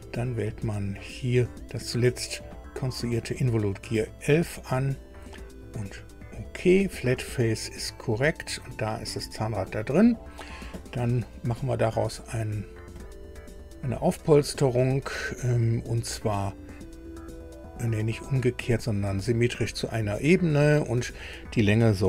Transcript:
Dann wählt man hier das zuletzt konstruierte Involute Gear 11 an und OK. Flat Face ist korrekt und da ist das Zahnrad da drin. Dann machen wir daraus eine Aufpolsterung und zwar nicht umgekehrt, sondern symmetrisch zu einer Ebene und die Länge soll